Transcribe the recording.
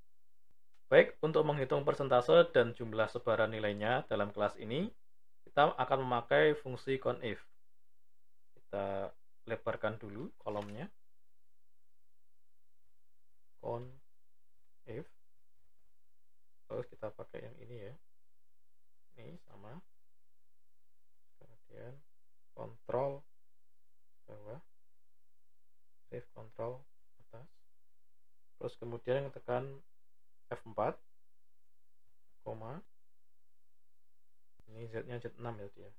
Baik, untuk menghitung persentase dan jumlah sebaran nilainya dalam kelas ini, kita akan memakai fungsi COUNTIF. Kita lebarkan dulu kolomnya. COUNTIF. Terus kita pakai yang ini ya. Ini sama. Kemudian kontrol bawah. Save kontrol atas. Terus kemudian tekan F4, koma, ini Z-nya Z6 ya dia.